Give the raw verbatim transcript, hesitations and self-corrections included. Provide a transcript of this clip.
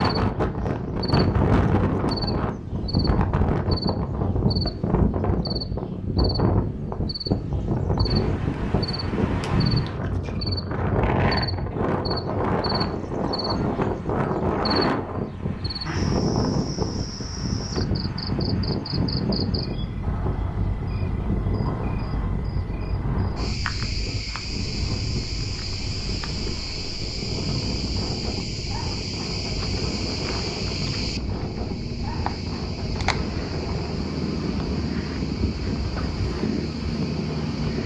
(no speech)